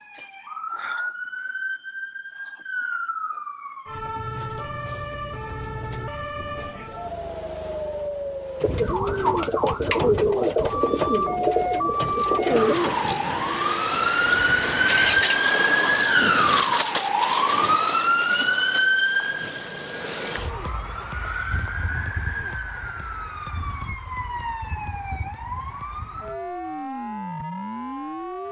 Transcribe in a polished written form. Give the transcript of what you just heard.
(no speech)